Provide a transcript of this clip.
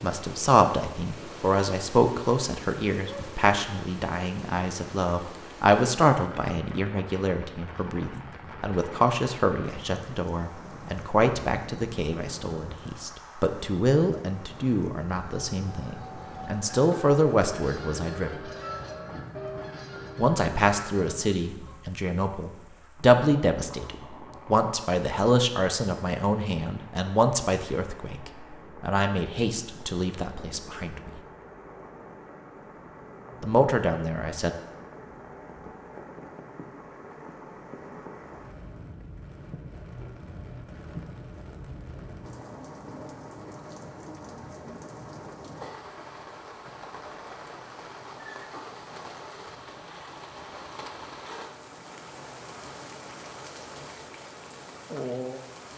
must have sobbed, I think, for as I spoke close at her ears with passionately dying eyes of love, I was startled by an irregularity in her breathing, and with cautious hurry I shut the door, and quite back to the cave I stole in haste. But to will and to do are not the same thing, and still further westward was I driven. Once I passed through a city, Adrianople, doubly devastated, once by the hellish arson of my own hand, and once by the earthquake, and I made haste to leave that place behind me. "The motor down there," I said. Oh.